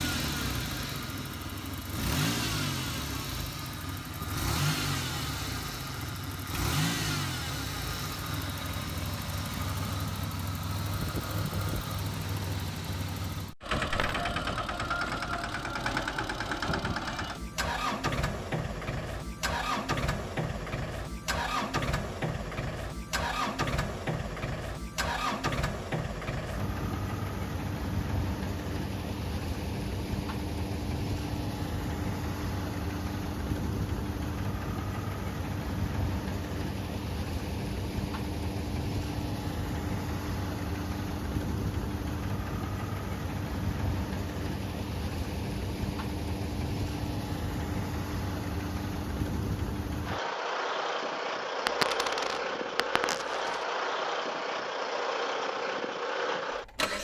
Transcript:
(no speech)